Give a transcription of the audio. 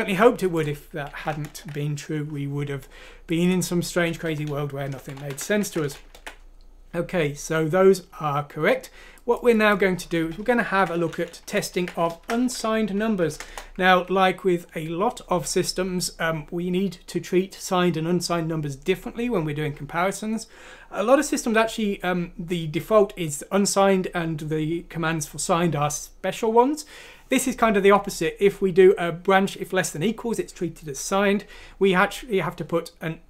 I hoped it would. If that hadn't been true, we would have been in some strange, crazy world where nothing made sense to us. Okay, so those are correct. What we're now going to do is we're going to have a look at testing of unsigned numbers. Now, like with a lot of systems, we need to treat signed and unsigned numbers differently when we're doing comparisons. A lot of systems actually, the default is unsigned and the commands for signed are special ones. This is kind of the opposite. If we do a branch if less than equals, it's treated as signed. We actually have to put an